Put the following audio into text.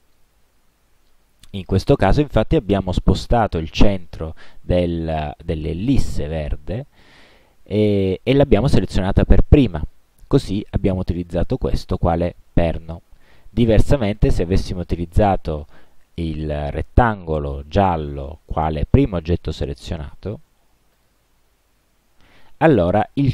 In questo caso infatti abbiamo spostato il centro dell'ellisse verde e l'abbiamo selezionata per prima, così abbiamo utilizzato questo quale perno. Diversamente, se avessimo utilizzato il rettangolo giallo quale primo oggetto selezionato, allora il